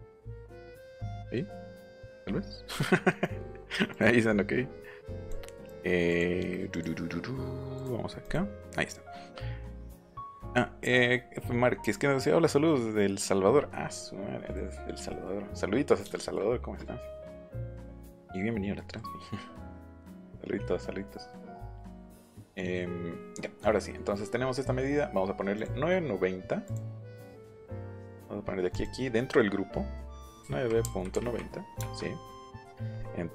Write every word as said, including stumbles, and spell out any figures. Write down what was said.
¿Sí? ¿Tal vez? Me dicen ok. Eh, du, du, du, du, du. Vamos acá. Ahí está. Ah, eh, Márquez, que nos decía hola, saludos desde El Salvador. Ah, su madre, desde El Salvador. Saluditos hasta El Salvador, ¿cómo estás? Y bienvenido a la trans. Saluditos, saluditos. Eh, ya, ahora sí, entonces tenemos esta medida. Vamos a ponerle nueve noventa. Vamos a ponerle aquí, aquí, dentro del grupo. nueve punto noventa, sí.